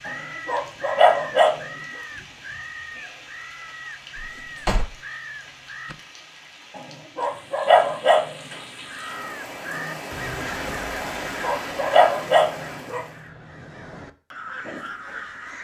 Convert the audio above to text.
(no speech)